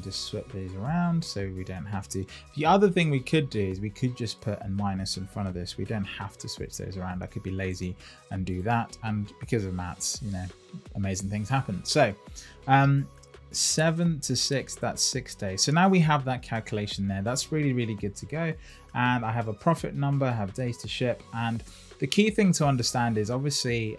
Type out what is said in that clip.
Just swap these around so we don't have to. The other thing we could do is we could just put a minus in front of this. We don't have to switch those around. I could be lazy and do that. And because of maths, you know, amazing things happen. So 7 to 6, that's 6 days. So now we have that calculation there. That's really, really good to go. And I have a profit number, I have days to ship. And the key thing to understand is obviously